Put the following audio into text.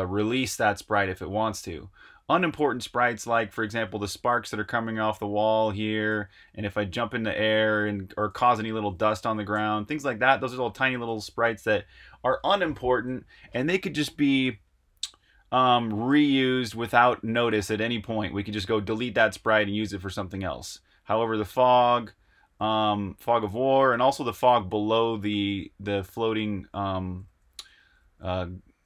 release that sprite if it wants to. Unimportant sprites, like for example the sparks that are coming off the wall here, and if I jump in the air or cause any little dust on the ground, things like that, those are little tiny little sprites that are unimportant, and they could just be reused without notice at any point. We could just go delete that sprite and use it for something else. However, the fog of war, and also the fog below the floating